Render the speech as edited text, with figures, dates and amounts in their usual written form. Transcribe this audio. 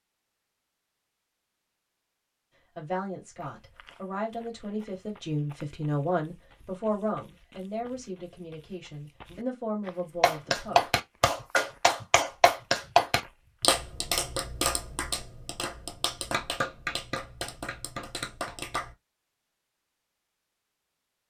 A valiant Scot, arrived on the 25th of June, 1501, before Rome, and there received a communication in the form of a bull of the Pope.